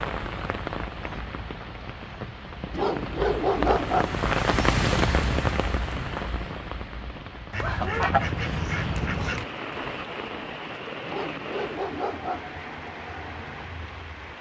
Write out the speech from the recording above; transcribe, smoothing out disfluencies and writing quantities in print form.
(no speech)